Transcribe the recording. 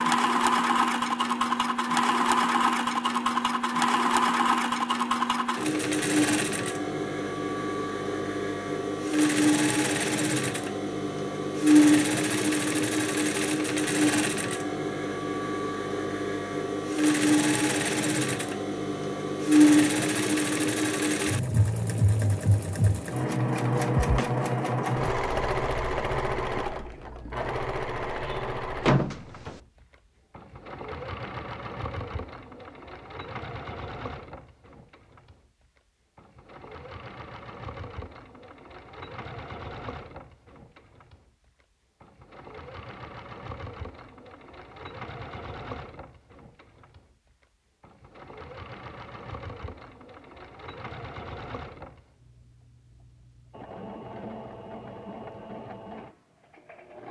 (no speech)